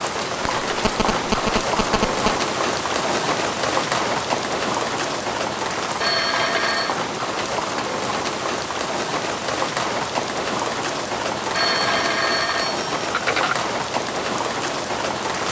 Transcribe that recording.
(no speech)